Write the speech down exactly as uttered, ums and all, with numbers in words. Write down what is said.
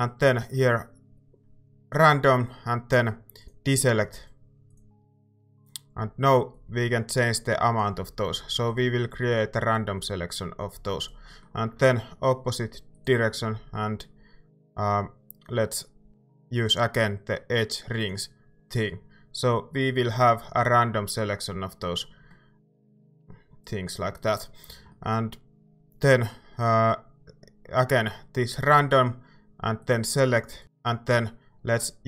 and then here random, and then deselect. And now we can change the amount of those. So we will create a random selection of those. And then opposite direction, and um, let's use again the edge rings thing. So we will have a random selection of those things like that. And then uh, again this random, and then select, and then let's